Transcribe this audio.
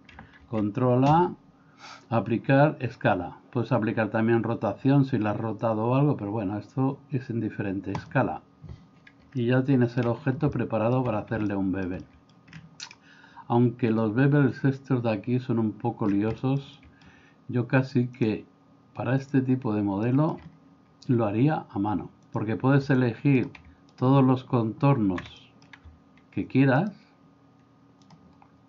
Control A, aplicar escala. Puedes aplicar también rotación si la has rotado o algo, pero bueno, esto es indiferente. Escala. Y ya tienes el objeto preparado para hacerle un bevel. Aunque los bevels estos de aquí son un poco liosos, yo casi que para este tipo de modelo lo haría a mano. Porque puedes elegir todos los contornos que quieras